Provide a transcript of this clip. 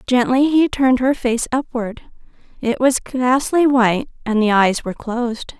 Gently, he turned her face upward. It was ghastly white, and the eyes were closed.